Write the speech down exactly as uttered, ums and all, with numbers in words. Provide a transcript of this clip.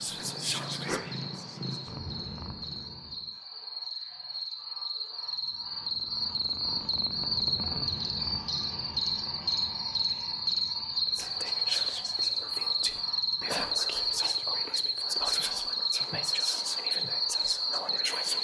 (no speech)